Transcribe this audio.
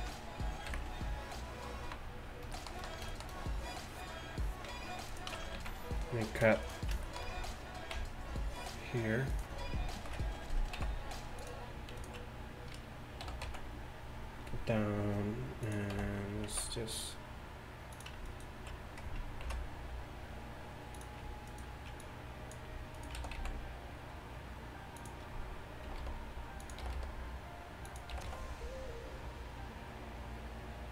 And cut here. Down, and let's just